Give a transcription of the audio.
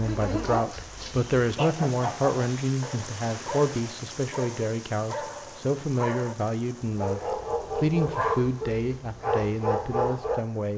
by the drought. But there is nothing more heart-rending than to have poor beasts, especially dairy cows, so familiar, valued, and loved, pleading for food day after day in their pitiless dumb way,